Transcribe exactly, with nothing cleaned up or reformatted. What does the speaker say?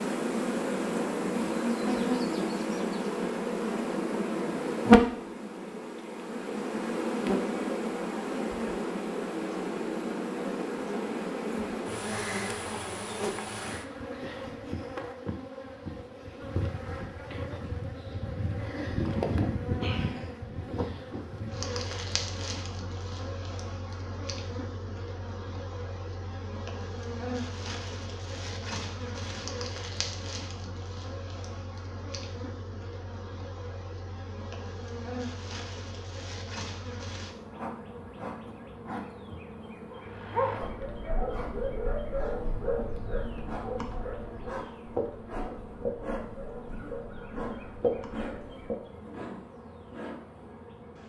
(no speech)